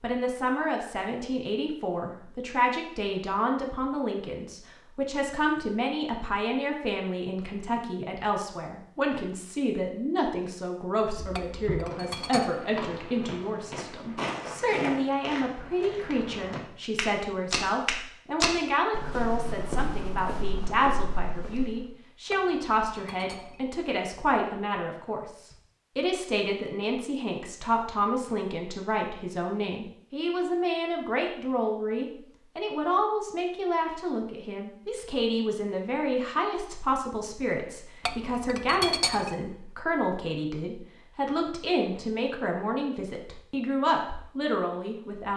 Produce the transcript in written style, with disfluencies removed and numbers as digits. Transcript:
But in the summer of 1784, the tragic day dawned upon the Lincolns, which has come to many a pioneer family in Kentucky and elsewhere. One can see that nothing so gross or material has ever entered into your system. Certainly I am a pretty creature, she said to herself, and when the gallant colonel said something about being dazzled by her beauty, she only tossed her head and took it as quite a matter of course. It is stated that Nancy Hanks taught Thomas Lincoln to write his own name. He was a man of great drollery, and it would almost make you laugh to look at him. Miss Katy was in the very highest possible spirits because her gallant cousin, Colonel Katy Did, had looked in to make her a morning visit. He grew up, literally, without